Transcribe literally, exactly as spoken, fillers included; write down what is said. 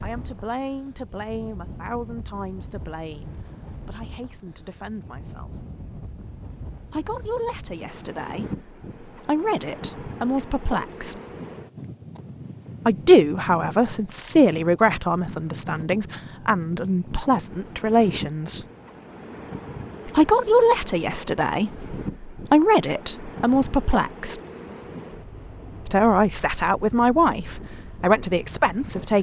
I am to blame, to blame, a thousand times to blame, but I hasten to defend myself. I got your letter yesterday. I read it and was perplexed. I do, however, sincerely regret our misunderstandings and unpleasant relations. I got your letter yesterday. I read it and was perplexed. So I set out with my wife. I went to the expense of taking